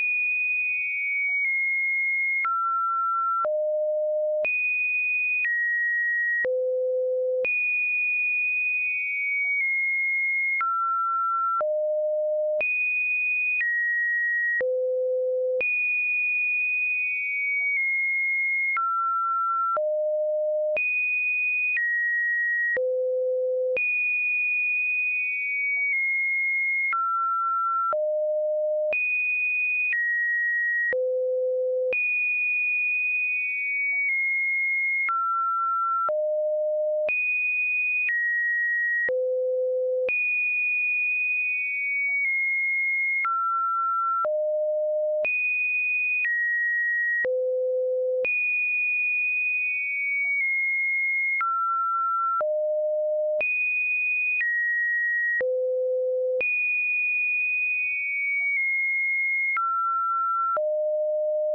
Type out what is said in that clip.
(no speech)